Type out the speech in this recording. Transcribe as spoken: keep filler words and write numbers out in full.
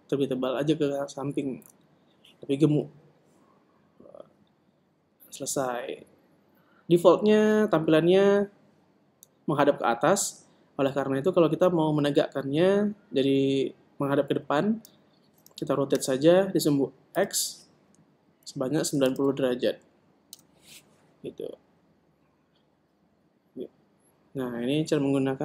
Tapi tebal aja ke samping, tapi gemuk. Selesai. Defaultnya tampilannya menghadap ke atas. Oleh karena itu kalau kita mau menegakkannya dari menghadap ke depan, kita rotate saja di sumbu X sebanyak sembilan puluh derajat. Gitu. Nah, ini cara menggunakan